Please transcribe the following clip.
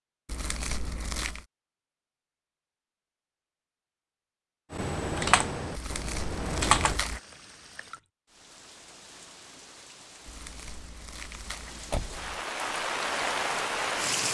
(no speech)